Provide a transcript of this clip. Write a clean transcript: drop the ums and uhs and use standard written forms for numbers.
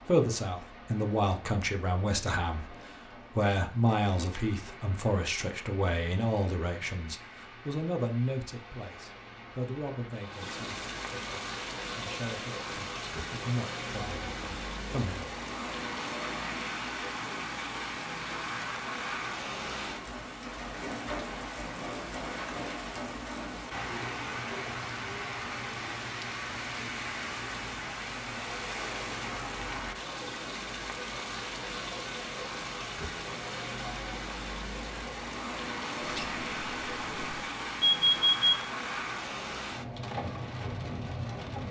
further south in the wild country around Westerham, where miles of heath and forest stretched away in all directions, was another noted place where the robber vagrants was not private. Come here.